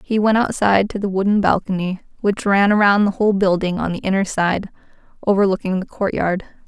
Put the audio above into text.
He went outside to the wooden balcony, which ran around the whole building on the inner side, overlooking the courtyard.